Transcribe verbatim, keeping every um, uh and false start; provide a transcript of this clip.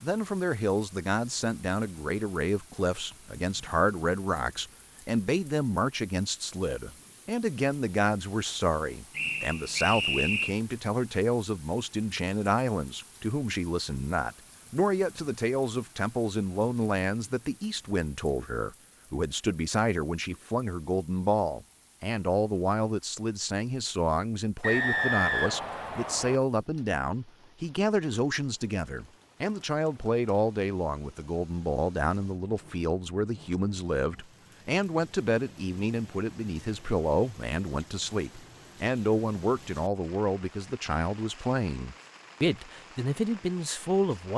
Then from their hills the gods sent down a great array of cliffs against hard red rocks, and bade them march against Slid. And again the gods were sorry, and the south wind came to tell her tales of most enchanted islands, to whom she listened not, nor yet to the tales of temples in lone lands that the east wind told her, who had stood beside her when she flung her golden ball. And all the while that Slid sang his songs and played with the Nautilus that sailed up and down, he gathered his oceans together, and the child played all day long with the golden ball down in the little fields where the humans lived, and went to bed at evening and put it beneath his pillow, and went to sleep. And no one worked in all the world because the child was playing. It, then if it had been full of